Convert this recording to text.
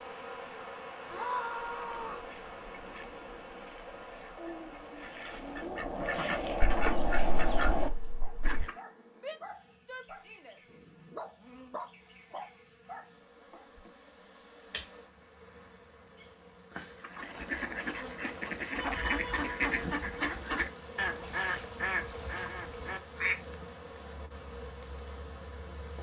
(no speech)